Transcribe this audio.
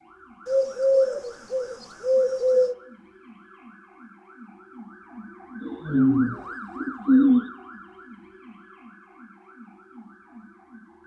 (no speech)